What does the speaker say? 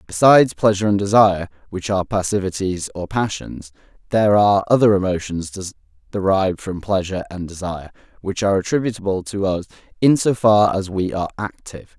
Besides pleasure and desire, which are passivities or passions, there are other emotions derived from pleasure and desire, which are attributable to us insofar as we are active.